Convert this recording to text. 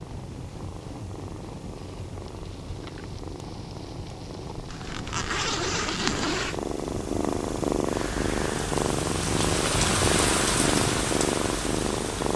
(no speech)